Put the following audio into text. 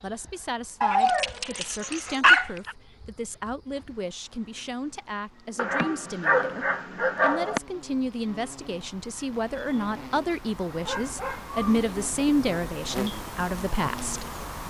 Let us be satisfied with the circumstantial proof that this outlived wish can be shown to act as a dream stimulator, and let us continue the investigation to see whether or not other evil wishes admit of the same derivation out of the past.